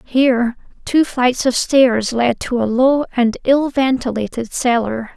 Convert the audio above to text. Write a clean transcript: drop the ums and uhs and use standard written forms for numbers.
Here, 2 flights of stairs led to a low and ill-ventilated cellar.